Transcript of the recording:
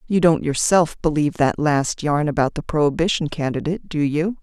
You don't yourself believe that last yarn about the Prohibition candidate, do you?